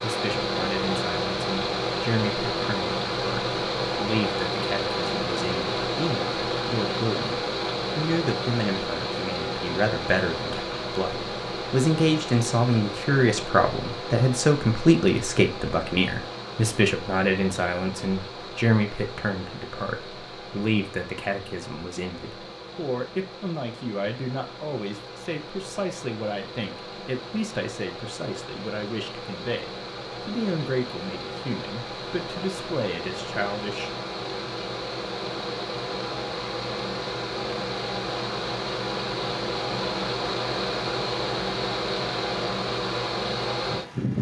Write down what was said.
This bishop blended in silence, and Jeremy believed that the catechism was aimed at being real good. He knew the primitive part of humanity rather better than Blood was engaged in solving a curious problem that had so completely escaped the Buccaneer. This bishop nodded in silence, and Jeremy Pitt turned to depart, relieved that the catechism was ended. For if, unlike you, I do not always say precisely what I think, at least I say precisely what I wish to convey. To be ungrateful may be human, but to display it is childish.